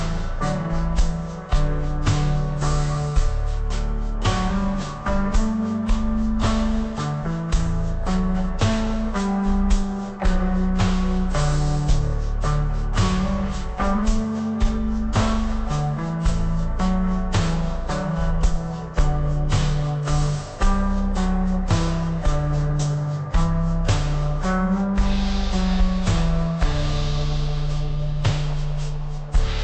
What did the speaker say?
(no speech)